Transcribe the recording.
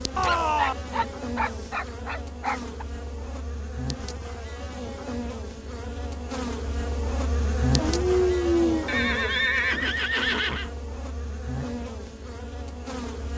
(no speech)